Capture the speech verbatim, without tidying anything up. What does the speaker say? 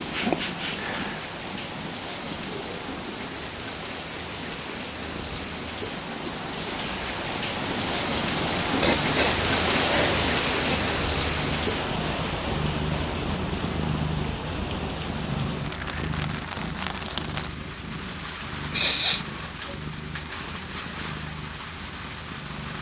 (no speech)